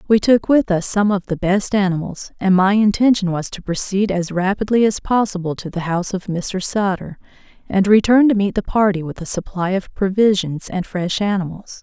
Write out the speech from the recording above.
We took with us some of the best animals, and my intention was to proceed as rapidly as possible to the house of Mr. Sutter, and return to meet the party with a supply of provisions and fresh animals.